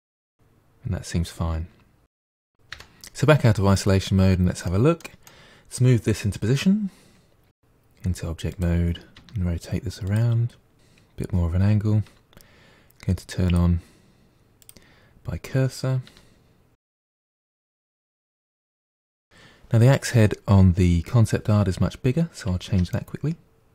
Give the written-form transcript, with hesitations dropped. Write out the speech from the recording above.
And that seems fine. So back out of isolation mode and let's have a look. Let's move this into position, into object mode, and rotate this around. A bit more of an angle. Going to turn on by cursor. Now the axe head on the concept art is much bigger, so I'll change that quickly.